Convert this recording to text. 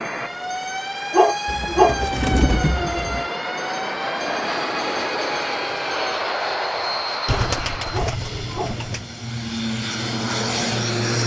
(no speech)